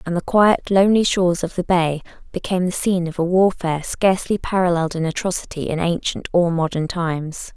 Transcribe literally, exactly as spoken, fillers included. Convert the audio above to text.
and the quiet, lonely shores of the bay became the scene of a warfare scarcely paralleled in atrocity in ancient or modern times.